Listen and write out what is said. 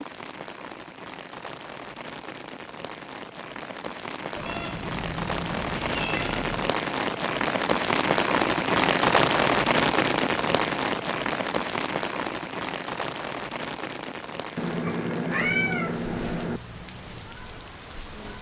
(no speech)